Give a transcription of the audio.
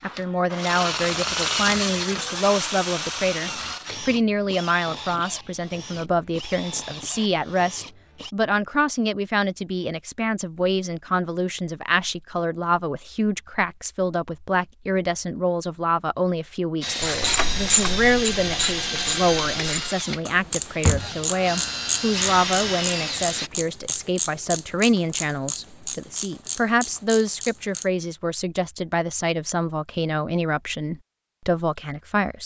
After more than an hour of very difficult climbing, we reached the lowest level of the crater, pretty nearly a mile across, presenting from above the appearance of a sea at rest, but on crossing it we found it to be an expanse of waves and convolutions of ashy-colored lava with huge cracks filled up with black iridescent rolls of lava only a few weeks old. This has rarely been the case with the lower and incessantly active crater of Kilauea, whose lava, when in excess, appears to escape by subterranean channels to the sea. Perhaps those scripture phrases were suggested by the sight of some volcano in eruption of volcanic fires.